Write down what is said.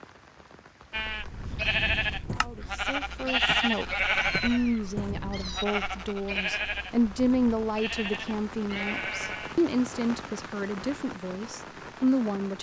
Out of sulfurous smoke, oozing out of both doors, and dimming the light of the camping lamps. In an instant was heard a different voice from the one that